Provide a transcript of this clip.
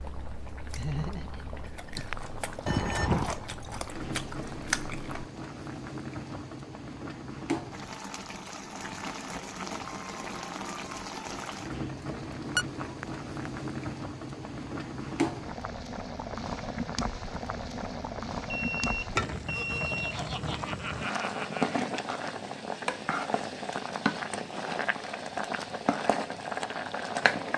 (no speech)